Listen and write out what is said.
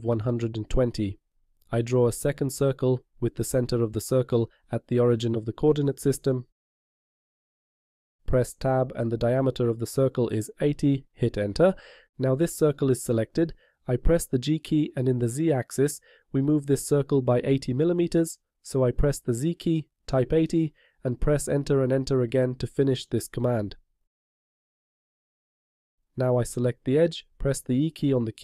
120. I draw a second circle with the center of the circle at the origin of the coordinate system. Press Tab and the diameter of the circle is 80, hit Enter. Now this circle is selected. I press the G key and in the Z axis we move this circle by 80 millimeters, so I press the Z key, type 80, and press Enter and Enter again to finish this command. Now I select the edge, press the E key on the